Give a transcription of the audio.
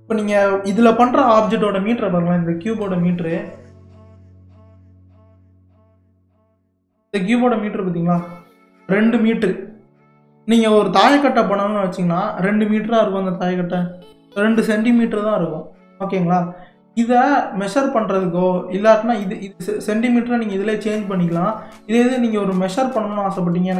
இப்போ நீங்கள் இதில் பண்ணுற ஆப்ஜெக்டோட மீட்டரை பாருங்களேன். இந்த கியூபோட மீட்ரு, இந்த கியூபோட மீட்ரு பார்த்தீங்களா, 2 மீட்ரு. நீங்கள் ஒரு தாயக்கட்டை பண்ணணும்னு வச்சிங்கன்னா 2 மீட்டராக இருக்கும். அந்த தாயக்கட்டை 2 சென்டிமீட்டர் தான் இருக்கும். ஓகேங்களா? இதை மெஷர் பண்ணுறதுக்கோ இல்லாட்டினா இது சென்டிமீட்டரை நீங்கள் இதிலே சேஞ்ச் பண்ணிக்கலாம். இதே இது நீங்கள் ஒரு மெஷர் பண்ணணும்னு ஆசைப்பட்டீங்க,